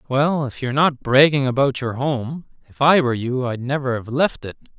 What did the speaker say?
Well, if you're not bragging about your home, if I were you, I'd never have left it.